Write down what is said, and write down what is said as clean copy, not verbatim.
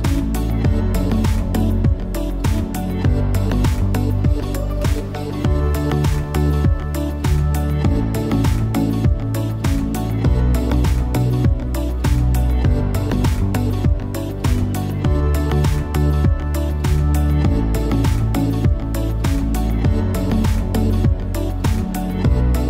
(no speech)